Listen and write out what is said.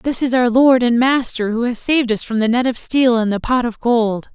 This is our Lord and Master who has saved us from the net of steel and the pot of gold.